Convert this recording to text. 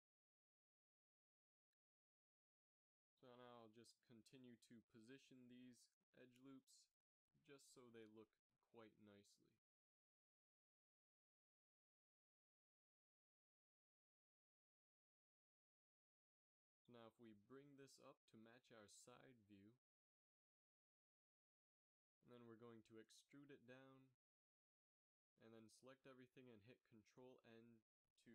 So now I'll just continue to position these edge loops just so they look quite nicely. So now if we bring this up to match our side view, and then we're going to extrude it down, and then select everything and hit Ctrl N to